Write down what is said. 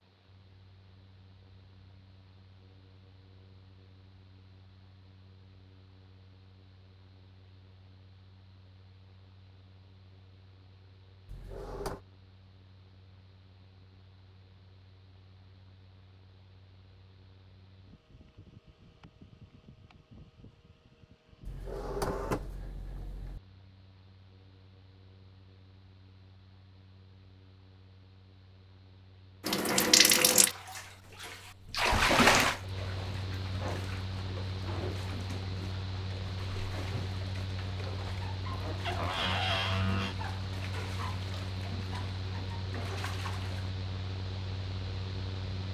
(no speech)